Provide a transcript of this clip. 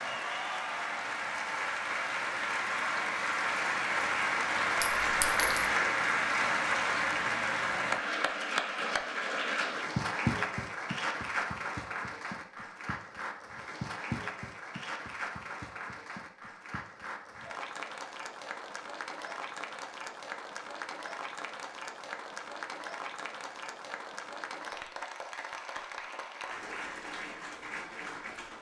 (no speech)